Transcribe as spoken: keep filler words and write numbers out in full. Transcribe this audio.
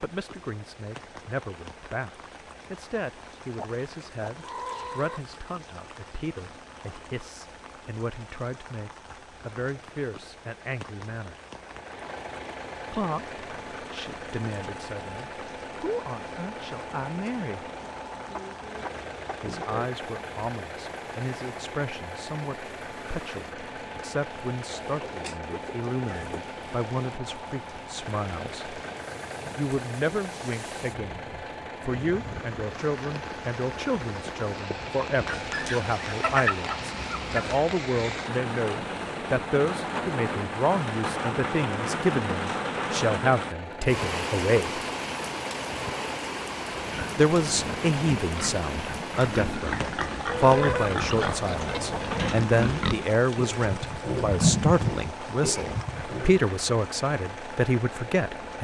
But Mister Greensnake never winked back. Instead, he would raise his head, run his tongue out at Peter, and hiss in what he tried to make a very fierce and angry manner. "Pa," she demanded suddenly, "who on earth shall I marry?" His eyes were ominous, and his expression somewhat petulant, except when startlingly illuminated by one of his frequent smiles. "You would never wink again. For you and your children and your children's children forever will have no eyelids, that all the world may know that those who make a wrong use of the things given them shall have them taken away." There was a heaving sound, a death rattle, followed by a short silence, and then the air was rent by a startling whistle. Peter was so excited that he would forget